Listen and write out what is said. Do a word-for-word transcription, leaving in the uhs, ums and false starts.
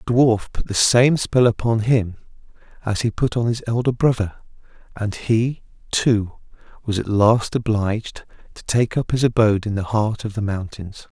dwarf put the same spell upon him as he put on his elder brother, and he, too, was at last obliged to take up his abode in the heart of the mountains.